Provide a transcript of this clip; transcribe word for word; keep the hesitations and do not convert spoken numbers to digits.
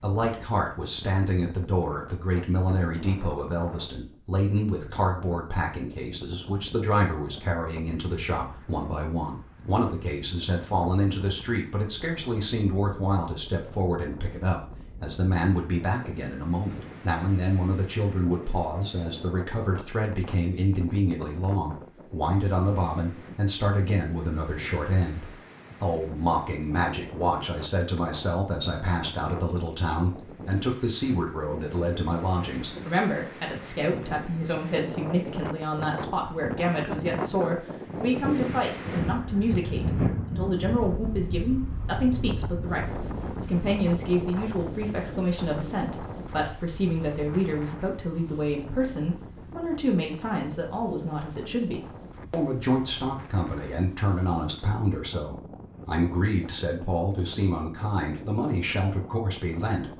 A light cart was standing at the door of the great millinery depot of Elvaston, laden with cardboard packing cases, which the driver was carrying into the shop one by one. One of the cases had fallen into the street, but it scarcely seemed worthwhile to step forward and pick it up, as the man would be back again in a moment. Now and then one of the children would pause as the recovered thread became inconveniently long, wind it on the bobbin, and start again with another short end. "Oh, mocking magic watch," I said to myself as I passed out of the little town and took the seaward road that led to my lodgings. Remember, added Scout, tapping his own head significantly on that spot where Gamut was yet sore, we come to fight, and not to musicate. Until the general whoop is given, nothing speaks but the rifle. His companions gave the usual brief exclamation of assent, but perceiving that their leader was about to lead the way in person, one or two made signs that all was not as it should be. "Form a joint stock company and turn an honest pound or so." "I'm grieved," said Paul, "to seem unkind. The money shall of course be lent,